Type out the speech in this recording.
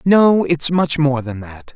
No, it's much more than that.